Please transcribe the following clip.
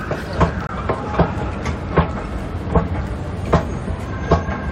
(no speech)